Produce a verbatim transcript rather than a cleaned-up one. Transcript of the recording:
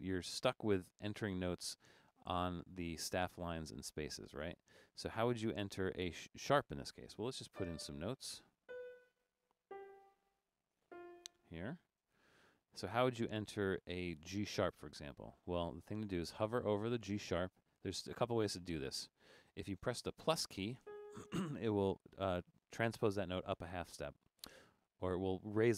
you're stuck with entering notes on the staff lines and spaces, right? So how would you enter a sh sharp in this case? Well, let's just put in some notes here. So how would you enter a G sharp, for example? Well, the thing to do is hover over the G sharp. There's a couple ways to do this. If you press the plus key, it will uh, transpose that note up a half step, or it will raise